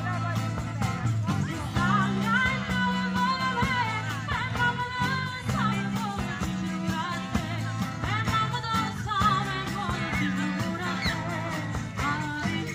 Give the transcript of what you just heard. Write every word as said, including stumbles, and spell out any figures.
(no speech)